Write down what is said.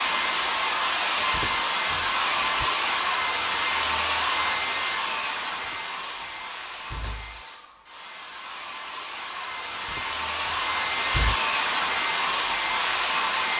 (no speech)